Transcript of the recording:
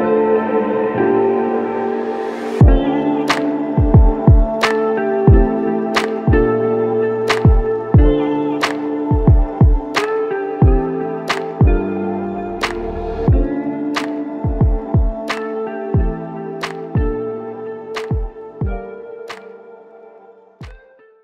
(no speech)